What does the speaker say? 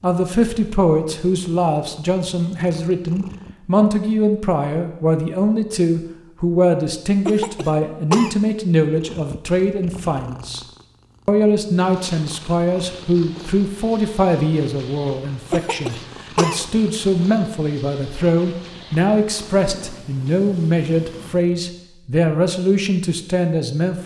Of the 50 poets whose lives Johnson has written, Montague and Prior were the only two who were distinguished by an intimate knowledge of trade and finance. Royalist knights and squires who, through 45 years of war and faction, had stood so manfully by the throne, now expressed in no measured phrase their resolution to stand as men